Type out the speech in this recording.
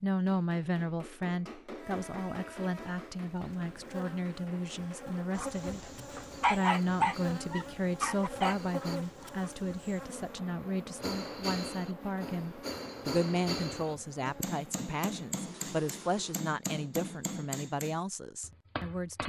No, my venerable friend. That was all excellent acting about my extraordinary delusions and the rest of it. But I am not going to be carried so far by them as to adhere to such an outrageously one-sided bargain. The good man controls his appetites and passions, but his flesh is not any different from anybody else's. My words to